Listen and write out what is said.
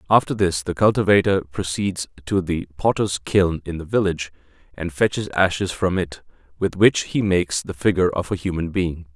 After this, the cultivator proceeds to the potter's kiln in the village and fetches ashes from it, with which he makes the figure of a human being.